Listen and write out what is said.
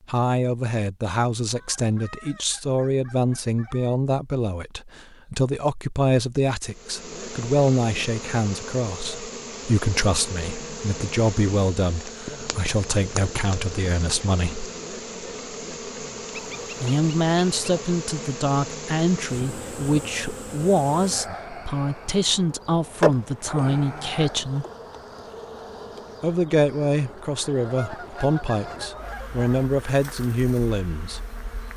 High overhead, the houses extended, each story advancing beyond that below it, until the occupiers of the attics could well nigh shake hands across. "You can trust me, and if the job be well done, I shall take no count of the earnest money." The young man stepped into the dark entry, which was partitioned off from the tiny kitchen. Over the gateway, across the river, upon pikes, were a number of heads and human limbs.